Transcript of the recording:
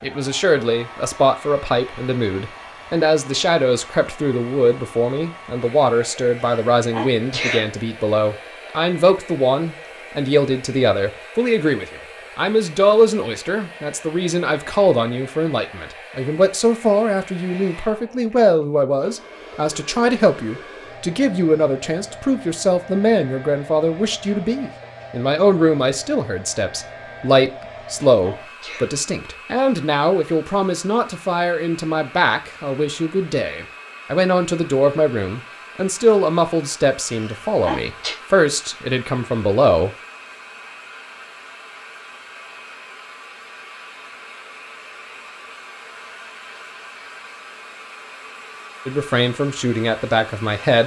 It was assuredly a spot for a pipe and a mood, and as the shadows crept through the wood before me, and the water stirred by the rising wind began to beat below, I invoked the one and yielded to the other. Fully agree with you. I'm as dull as an oyster. That's the reason I've called on you for enlightenment. I even went so far after you knew perfectly well who I was, as to try to help you, to give you another chance to prove yourself the man your grandfather wished you to be. In my own room I still heard steps, light, slow, but distinct. And now, if you'll promise not to fire into my back, I'll wish you good day. I went on to the door of my room, and still a muffled step seemed to follow me. First, it had come from below. I refrained from shooting at the back of my head,